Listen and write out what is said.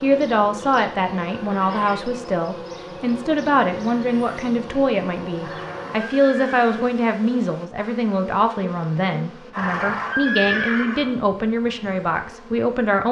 Here the doll saw it that night when all the house was still, and stood about it, wondering what kind of toy it might be. I feel as if I was going to have measles. Everything looked awfully rum then. Remember? Me gang, and we didn't open your missionary box. We opened our own.